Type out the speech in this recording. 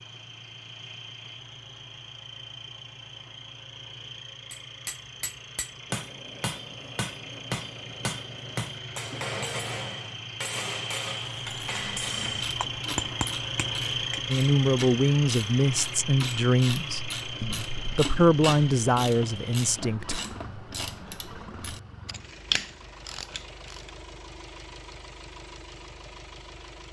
The innumerable wings of mists and dreams, the purblind desires of instinct.